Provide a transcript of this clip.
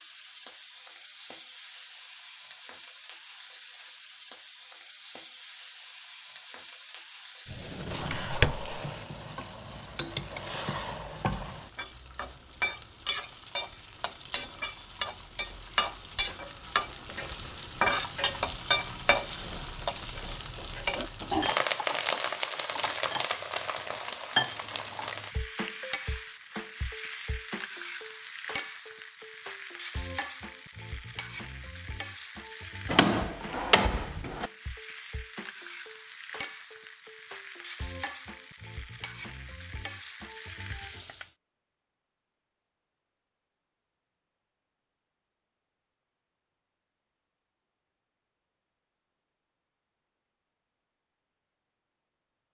(no speech)